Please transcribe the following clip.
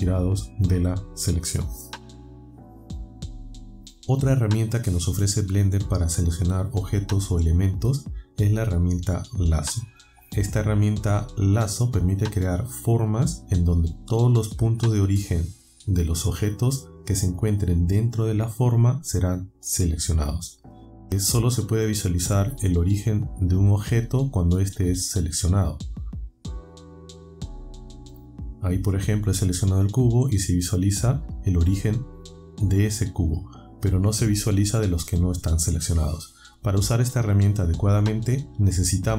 retirados de la selección. Otra herramienta que nos ofrece Blender para seleccionar objetos o elementos es la herramienta Lazo. Esta herramienta Lazo permite crear formas en donde todos los puntos de origen de los objetos que se encuentren dentro de la forma serán seleccionados. Solo se puede visualizar el origen de un objeto cuando este es seleccionado. Ahí, por ejemplo, he seleccionado el cubo y se visualiza el origen de ese cubo, pero no se visualiza de los que no están seleccionados. Para usar esta herramienta adecuadamente necesitamos